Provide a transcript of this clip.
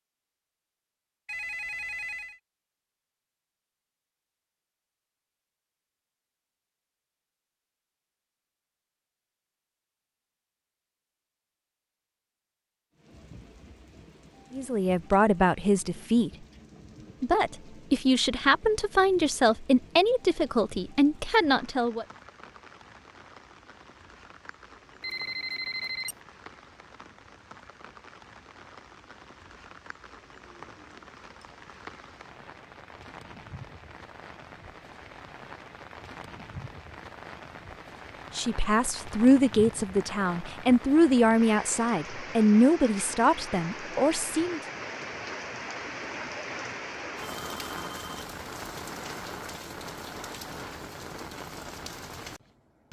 Easily have brought about his defeat. But if you should happen to find yourself in any difficulty and cannot tell what... She passed through the gates of the town and through the army outside, and nobody stopped them or seemed...